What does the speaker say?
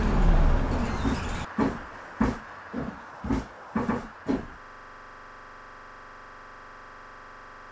(no speech)